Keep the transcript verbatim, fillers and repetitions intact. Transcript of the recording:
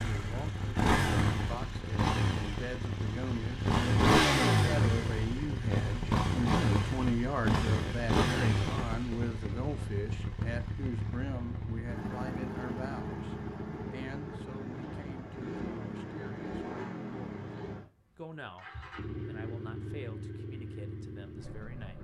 Beds of begonias shadow of a yew hedge within twenty yards of that very pond with the goldfish at whose brim we had plighted our vows. And so we came to the mysterious Go now, and I will not fail to communicate it to them this very night.